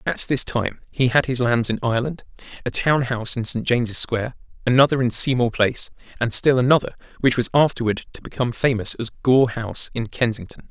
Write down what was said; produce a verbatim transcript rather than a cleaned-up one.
At this time, he had his lands in Ireland, a townhouse in St James's Square, another in Seymour Place, and still another, which was afterward to become famous as Gore House in Kensington.